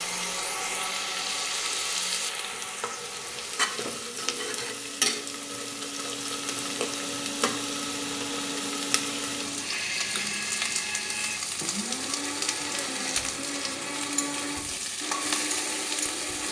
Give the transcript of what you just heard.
(no speech)